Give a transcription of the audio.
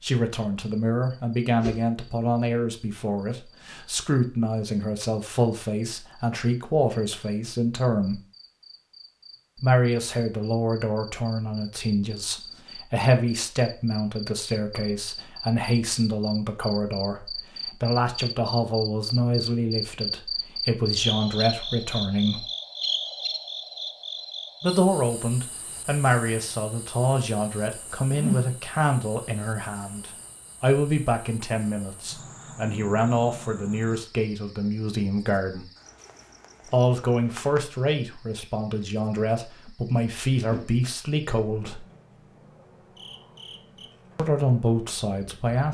She returned to the mirror and began again to put on airs before it, scrutinizing herself full face and 3/4 face in turn. Marius heard the lower door turn on its hinges. A heavy step mounted the staircase and hastened along the corridor. The latch of the hovel was noisily lifted. It was Jondrette returning. The door opened, and Marius saw the tall Jondrette come in with a candle in her hand. "I will be back in 10 minutes, and he ran off for the nearest gate of the museum garden. "All's going first rate," responded Jondrette, "but my feet are beastly cold." Ordered on both sides by